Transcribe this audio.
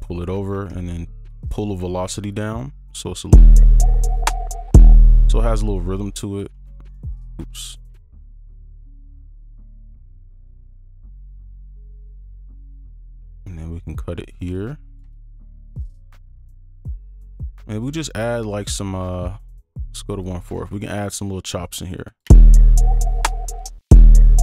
pull it over, and then pull the velocity down. So it has a little rhythm to it. Oops. And then we can cut it here. And we just add like some, let's go to 1/4. We can add some little chops in here.